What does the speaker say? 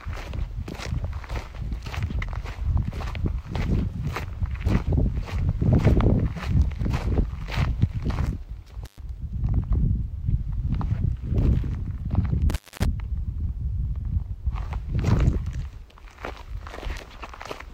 (no speech)